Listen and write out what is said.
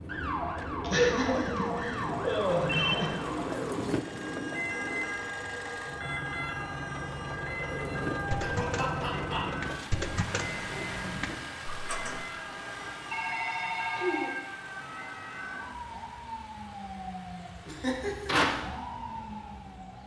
(no speech)